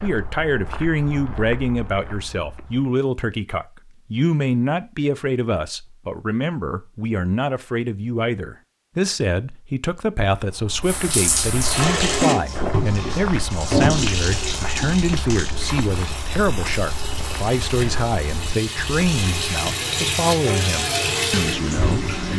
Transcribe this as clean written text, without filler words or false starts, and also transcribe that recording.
We are tired of hearing you bragging about yourself, you little turkey cock. You may not be afraid of us, but remember, we are not afraid of you either. This said, he took the path at so swift a gait that he seemed to fly, and at every small sound he heard, he turned in fear to see whether the terrible shark, 5 stories high and with a train in his mouth, was following him. As you know,